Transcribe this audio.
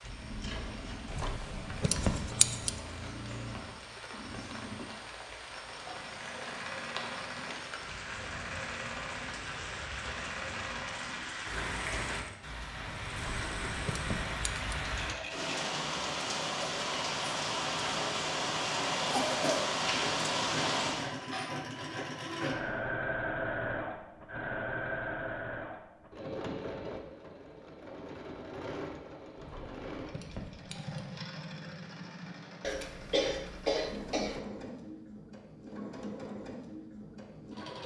(no speech)